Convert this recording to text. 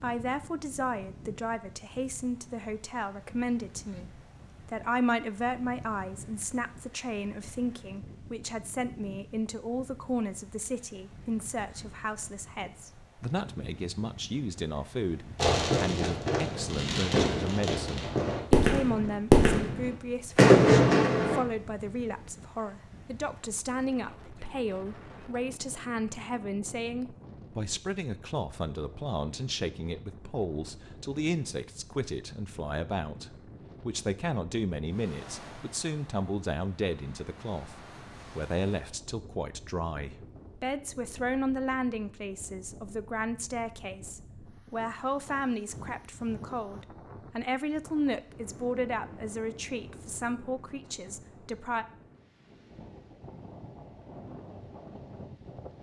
I therefore desired the driver to hasten to the hotel recommended to me, that I might avert my eyes and snap the train of thinking which had sent me into all the corners of the city in search of houseless heads. The nutmeg is much used in our food, and is of excellent virtue for medicine. He came on them as a lugubrious flash, followed by the relapse of horror. The doctor, standing up, pale, raised his hand to heaven, saying, "By spreading a cloth under the plant and shaking it with poles till the insects quit it and fly about, which they cannot do many minutes, but soon tumble down dead into the cloth, where they are left till quite dry." Beds were thrown on the landing places of the grand staircase, where whole families crept from the cold, and every little nook is boarded up as a retreat for some poor creatures deprived